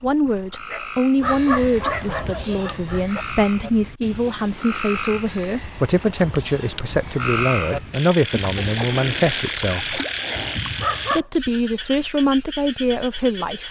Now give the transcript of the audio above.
"One word, only one word," whispered Lord Vivian, bending his evil, handsome face over her. "But if a temperature is perceptibly lowered, another phenomenon will manifest itself." Fit to be the first romantic idea of her life,